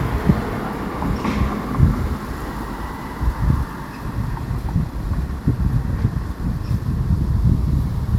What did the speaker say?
(no speech)